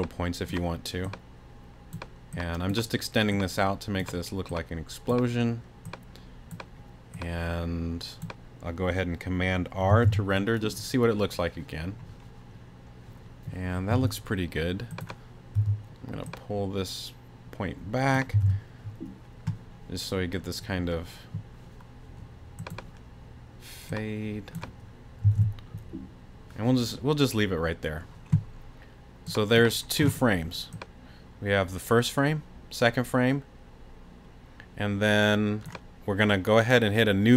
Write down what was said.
points if you want to. And I'm just extending this out to make this look like an explosion. And I'll go ahead and Command R to render just to see what it looks like again. And that looks pretty good. I'm going to pull this point back just so you get this kind of fade. And we'll just leave it right there. So there's 2 frames. We have the first frame, second frame, and then we're going to go ahead and hit a new